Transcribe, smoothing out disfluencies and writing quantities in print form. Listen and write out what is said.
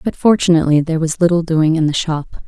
But fortunately there was little doing in the shop.